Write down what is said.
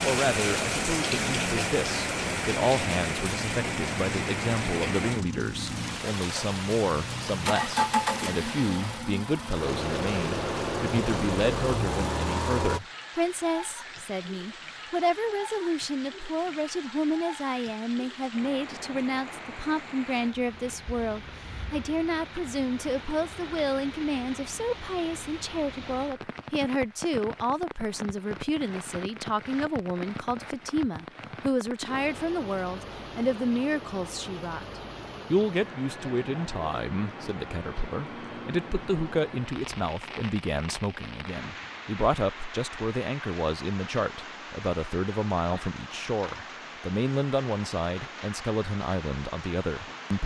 Or rather, I suppose the truth is this, that all hands were disaffected by the example of the ringleaders, only some more, some less, and a few, being good fellows in the main, could neither be led nor driven any further. Princess, said he, whatever resolution a poor wretched woman as I am may have made to renounce the pomp and grandeur of this world, I dare not presume to oppose the will and commands of so pious and charitable. He had heard, too, all the persons of repute in the city talking of a woman called Fatima, who was retired from the world, and of the miracles she wrought. You'll get used to it in time, said the caterpillar, and it put the hookah into its mouth and began smoking again. We brought up just where the anchor was in the chart, about 1/3 of a mile from each shore, the mainland on one side and Skeleton Island on the other.